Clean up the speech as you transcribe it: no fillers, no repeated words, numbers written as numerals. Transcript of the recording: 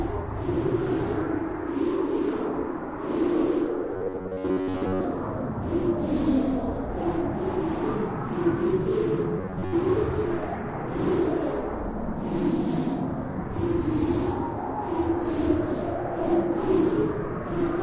(no speech)